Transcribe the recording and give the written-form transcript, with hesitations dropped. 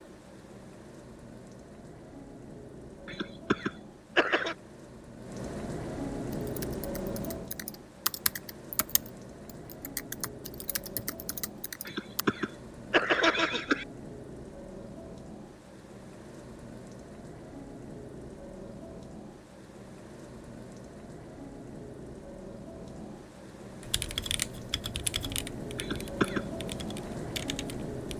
(no speech)